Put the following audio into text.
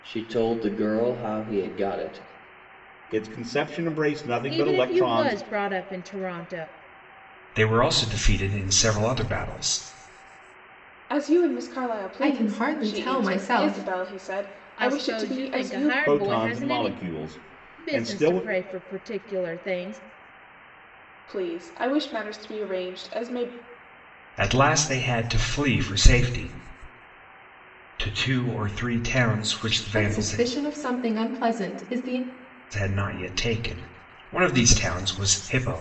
She told the girl how he had got it. Its conception embraced nothing but electrons. Even if he was brought up in Toronto. They were also defeated in several other battles. As you and Miss Carlyle, please. I can hardly tell myself. Isabel, he said. I wish it to be as you. Protons and molecules. And still to pray for particular things. Please, I wish matters to be arranged as may. At last they had to flee for safety. To 2 or 3 towns which the Vandals suspicion of something unpleasant is the had not yet taken. One of these towns was Hippo.